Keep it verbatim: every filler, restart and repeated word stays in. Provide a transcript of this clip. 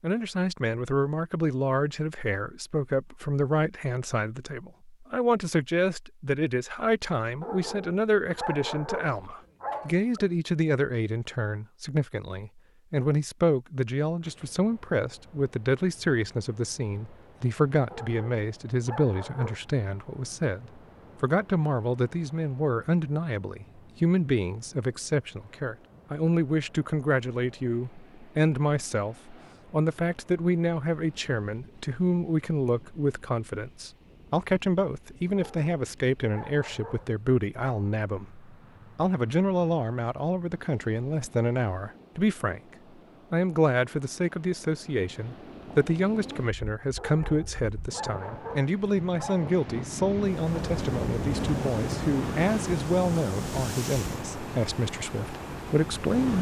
An undersized man with a remarkably large head of hair spoke up from the right-hand side of the table. I want to suggest that it is high time we sent another expedition to Alma. Gazed at each of the other eight in turn, significantly, and when he spoke, the geologist was so impressed with the deadly seriousness of the scene that he forgot to be amazed at his ability to understand what was said, forgot to marvel that these men were, undeniably, human beings of exceptional character. I only wish to congratulate you, and myself, on the fact that we now have a chairman to whom we can look with confidence. I'll catch 'em both. Even if they have escaped in an airship with their booty, I'll nab 'em. I'll have a general alarm out all over the country in less than an hour. To be frank, I am glad, for the sake of the association, that the youngest commissioner has come to its head at this time. And you believe my son guilty solely on the testimony of these two boys who, as is well known, are his enemies? Asked Mister Swift. Would explain